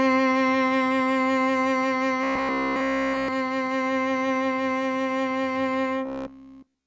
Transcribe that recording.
(no speech)